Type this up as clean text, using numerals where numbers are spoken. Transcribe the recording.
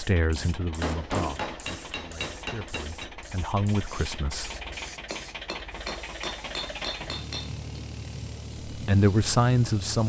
stairs into the room above, which were lighted cheerfully and hung with Christmas. And there were signs of some